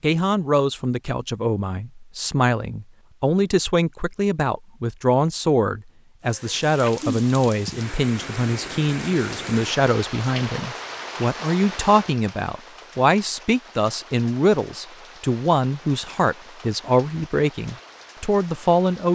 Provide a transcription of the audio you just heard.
Gahan rose from the couch of Omai, smiling, only to swing quickly about with drawn sword as the shadow of a noise impinged upon his keen ears from the shadows behind him. "What are you talking about? Why speak thus in riddles to one whose heart is already breaking?" "Toward the fallen